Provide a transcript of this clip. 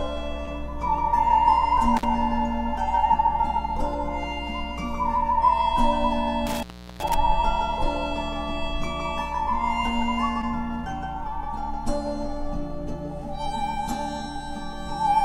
(no speech)